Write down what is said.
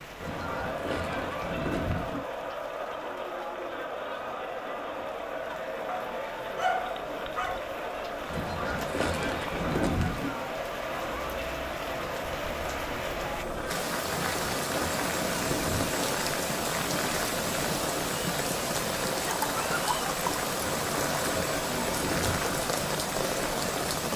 (no speech)